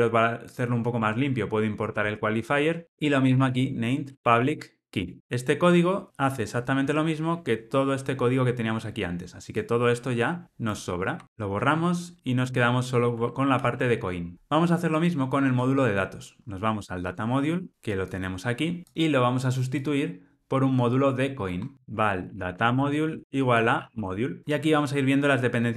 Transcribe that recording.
Para hacerlo un poco más limpio puedo importar el qualifier y lo mismo aquí, named public key. Este código hace exactamente lo mismo que todo este código que teníamos aquí antes, así que todo esto ya nos sobra. Lo borramos y nos quedamos solo con la parte de coin. Vamos a hacer lo mismo con el módulo de datos. Nos vamos al data module, que lo tenemos aquí, y lo vamos a sustituir por un módulo de coin. Val data module igual a module. Y aquí vamos a ir viendo las dependencias